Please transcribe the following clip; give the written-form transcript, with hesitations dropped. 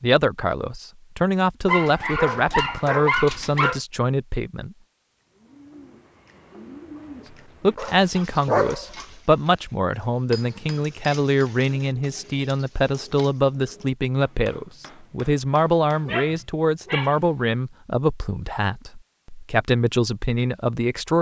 the other Carlos, turning off to the left with a rapid clatter of hoofs on the disjointed pavement. Looked as incongruous, but much more at home than the kingly cavalier reining in his steed on the pedestal above the sleeping leperos, with his marble arm raised towards the marble rim of a plumed hat. Captain Mitchell's opinion of the extraordinary